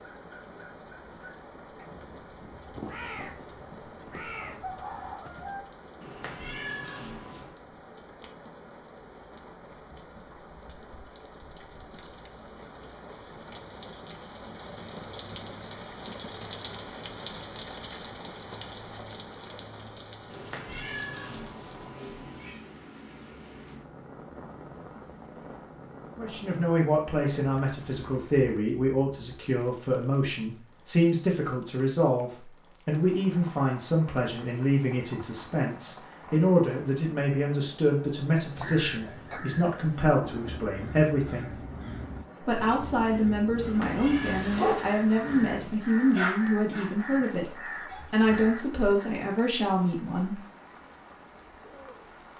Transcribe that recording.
The question of knowing what place in our metaphysical theory we ought to secure for emotion seems difficult to resolve, and we even find some pleasure in leaving it in suspense in order that it may be understood that a metaphysician is not compelled to explain everything. But outside the members of my own family, I have never met a human being who had even heard of it, and I don't suppose I ever shall meet one.